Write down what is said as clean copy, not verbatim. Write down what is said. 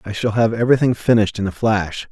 I shall have everything finished in a flash.